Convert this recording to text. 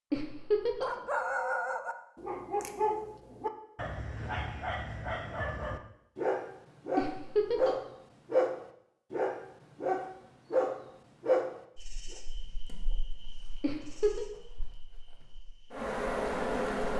(no speech)